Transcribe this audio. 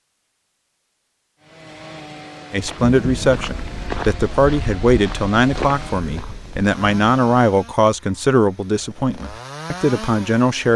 A splendid reception. That the party had waited till 9 o'clock for me, and that my non-arrival caused considerable disappointment. Acted upon General Sheridan's